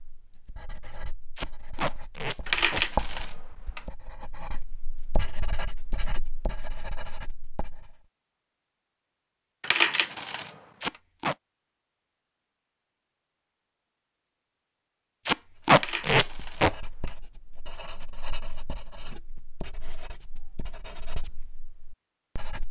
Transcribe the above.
(no speech)